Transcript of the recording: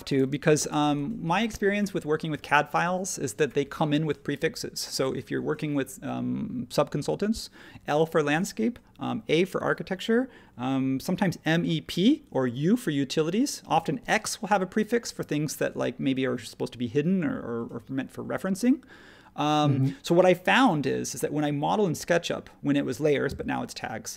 to, because my experience with working with CAD files is that they come in with prefixes. So if you're working with sub-consultants, L for landscape, A for architecture, sometimes MEP or U for utilities. Often X will have a prefix for things that like maybe are supposed to be hidden or meant for referencing. So what I found is that when I model in SketchUp, when it was layers, but now it's tags,